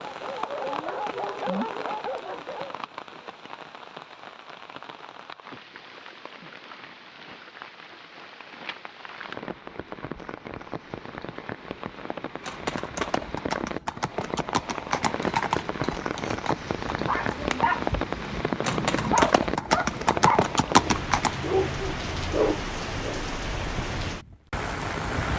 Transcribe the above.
(no speech)